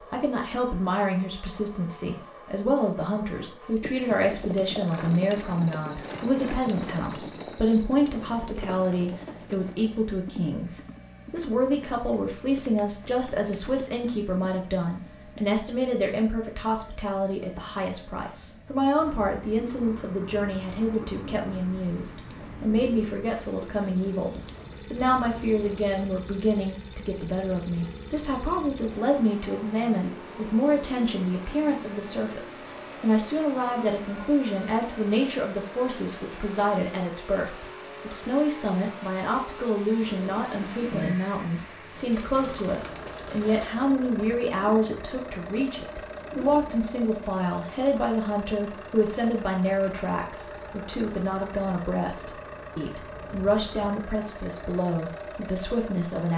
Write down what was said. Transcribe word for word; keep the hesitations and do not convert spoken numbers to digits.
I could not help admiring his persistency, as well as the hunters, who treated our expedition like a mere promenade. It was a peasant's house, but in point of hospitality, it was equal to a king's. This worthy couple were fleecing us just as a Swiss innkeeper might have done, and estimated their imperfect hospitality at the highest price. For my own part, the incidents of the journey had hitherto kept me amused, and made me forgetful of coming evils. But now my fears again were beginning to get the better of me. This hypothesis led me to examine with more attention the appearance of the surface, and I soon arrived at a conclusion as to the nature of the forces which presided at its birth. Its snowy summit, by an optical illusion not unfrequent in mountains, seemed close to us, and yet how many weary hours it took to reach it! We walked in single file, headed by the hunter, who ascended by narrow tracks, where two could not have gone abreast, and rushed down the precipice below with the swiftness of an